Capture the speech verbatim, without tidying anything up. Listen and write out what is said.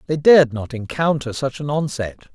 They dared not encounter such an onset.